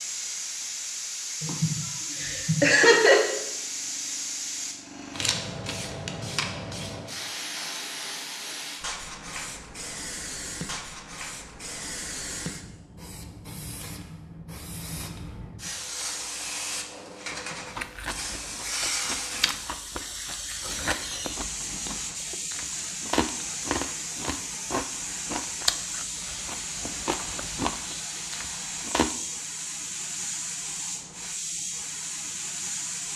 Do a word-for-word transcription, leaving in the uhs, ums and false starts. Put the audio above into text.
(no speech)